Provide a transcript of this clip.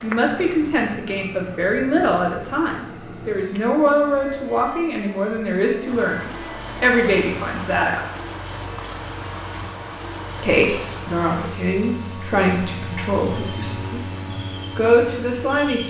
You must be content to gain but very little at a time. There is no royal road to walking any more than there is to learning. Every baby finds that out. Case, nor opportunity, trying to control his discipline. Go to the slimy